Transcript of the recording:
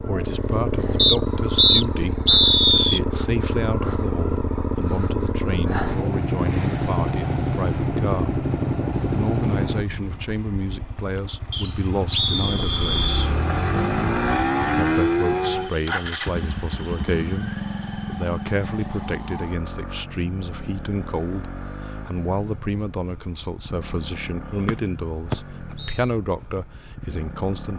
for it is part of the doctor's duty to see it safely out of the hall and onto the train before rejoining the party in the private car. But an organisation of chamber music players would be lost in either place. Not their throats sprayed on the slightest possible occasion, but they are carefully protected against extremes of heat and cold, and while the prima donna consults her physician only at intervals, a piano doctor is in constant